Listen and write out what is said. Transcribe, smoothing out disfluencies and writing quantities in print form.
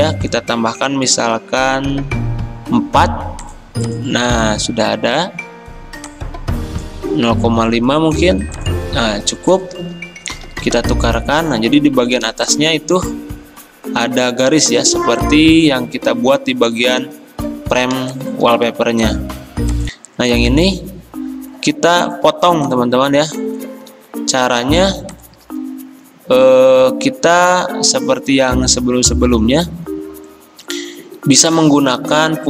Ya, kita tambahkan misalkan 4. Nah, sudah ada 0,5 mungkin. Nah, cukup. Kita tukarkan. Nah, jadi di bagian atasnya itu ada garis ya, seperti yang kita buat di bagian frame wallpapernya. Nah, yang ini kita potong teman-teman ya. Caranya kita seperti yang sebelum-sebelumnya bisa menggunakan